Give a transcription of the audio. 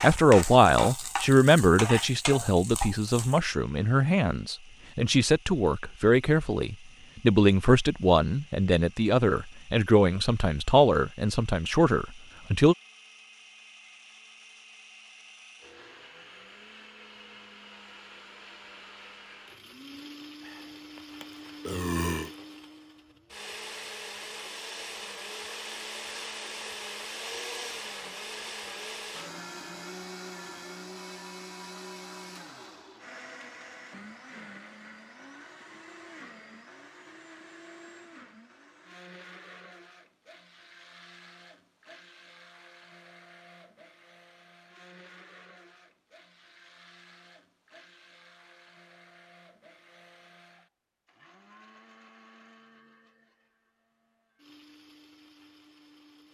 After a while, she remembered that she still held the pieces of mushroom in her hands, and she set to work very carefully, nibbling first at one and then at the other, and growing sometimes taller and sometimes shorter, until